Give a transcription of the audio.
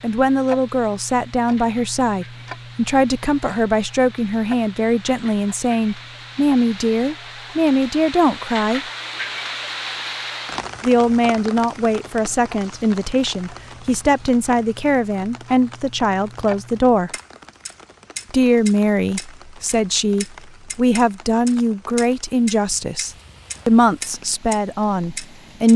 And when the little girl sat down by her side and tried to comfort her by stroking her hand very gently and saying, Mammy dear, don't cry," the old man did not wait for a second invitation. He stepped inside the caravan, and the child closed the door. "Dear Mary," said she, "we have done you great injustice." The months sped on, and